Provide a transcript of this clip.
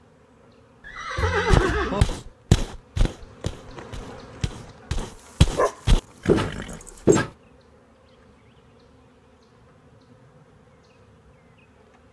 (no speech)